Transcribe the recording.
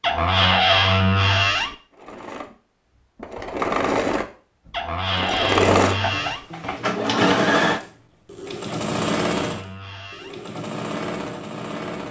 (no speech)